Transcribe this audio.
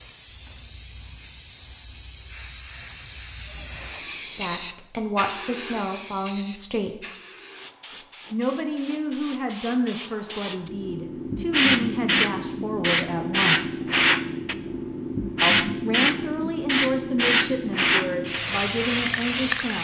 Gasped and watched the snow falling in the street. Nobody knew who had done this first bloody deed. Too many had dashed forward at once. Rand thoroughly endorsed the midshipman's words by giving an angry stamp